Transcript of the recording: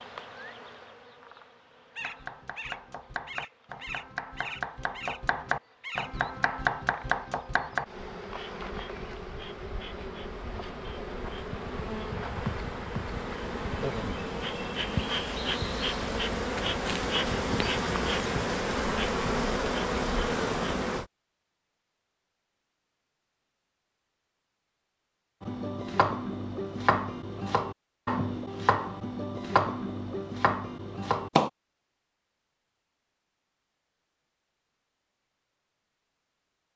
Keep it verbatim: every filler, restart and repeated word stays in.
Mm-mm.